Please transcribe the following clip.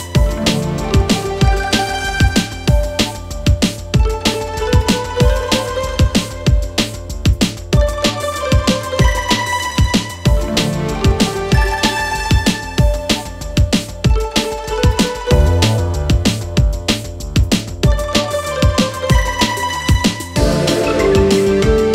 (no speech)